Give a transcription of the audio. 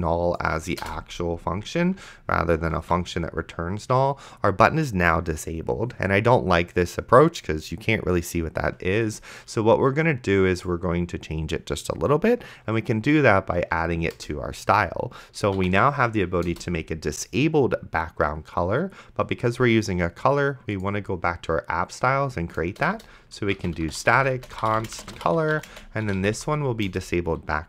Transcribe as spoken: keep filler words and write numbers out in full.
null as the actual function rather than a function that returns null, our button is now disabled. And I don't like this approach because you can't really see what that is. So what we're going to do is we're going to change it just a little bit, and we can do that by adding it to our style. So we now have the ability to make a disabled background color, but because we're using a color, we want to go back to our app styles and create that. So we can do static const color, and then this one will be disabled background